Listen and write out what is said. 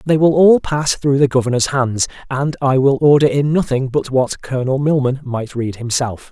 They will all pass through the governor's hands, and I will order in nothing but what Colonel Milman might read himself.